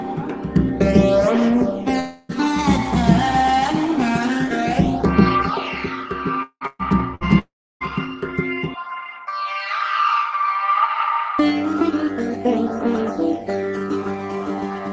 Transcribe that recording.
(no speech)